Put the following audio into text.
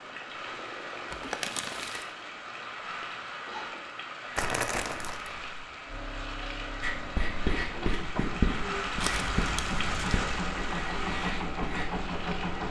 (no speech)